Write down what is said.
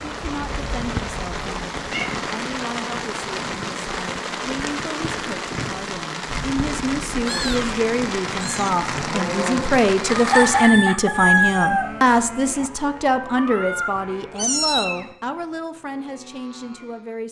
He cannot defend himself now. Only one helplessly from his side, waiting for his cook to pardon. In his new suit, he is very weak and soft, an easy prey to the first enemy to find him. As this is tucked up under its body, and lo, our little friend has changed into a very